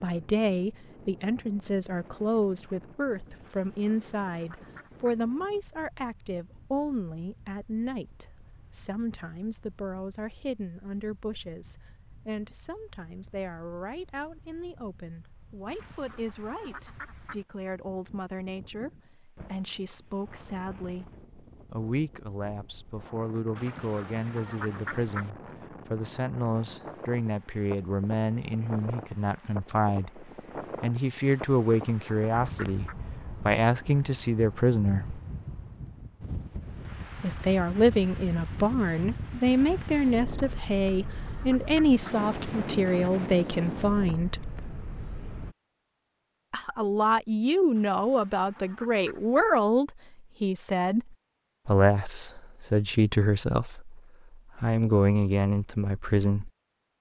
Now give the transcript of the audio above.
By day, the entrances are closed with earth from inside, for the mice are active only at night. Sometimes the burrows are hidden under bushes, and sometimes they are right out in the open. "Whitefoot is right," declared Old Mother Nature, and she spoke sadly. A week elapsed before Ludovico again visited the prison, for the sentinels during that period were men in whom he could not confide, and he feared to awaken curiosity by asking to see their prisoner. If they are living in a barn, they make their nest of hay and any soft material they can find. "A lot you know about the great world," he said. "Alas," said she to herself, "I am going again into my prison.